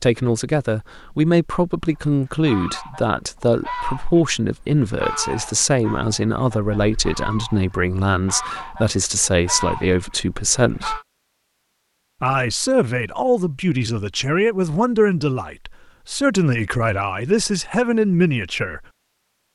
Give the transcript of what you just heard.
Taken altogether, we may probably conclude that the proportion of inverts is the same as in other related and neighbouring lands, that is to say, slightly over 2%. I surveyed all the beauties of the chariot with wonder and delight. Certainly, cried I, this is heaven in miniature.